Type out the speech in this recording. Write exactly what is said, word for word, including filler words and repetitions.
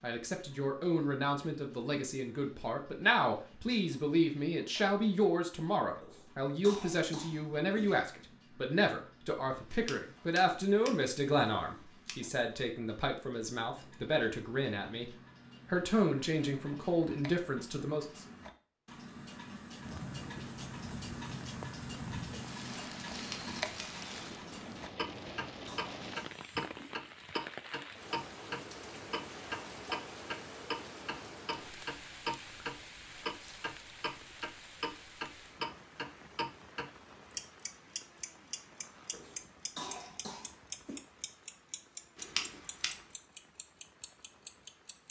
I had accepted your own renouncement of the legacy in good part, but now, please believe me, it shall be yours tomorrow. I'll yield possession to you whenever you ask it, but never to Arthur Pickering. Good afternoon, Mister Glenarm, he said, taking the pipe from his mouth, the better to grin at me, her tone changing from cold indifference to the most...